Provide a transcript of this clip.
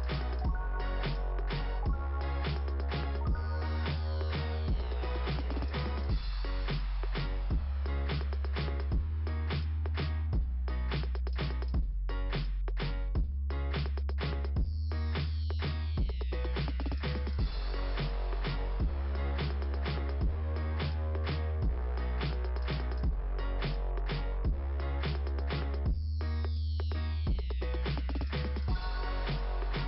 (no speech)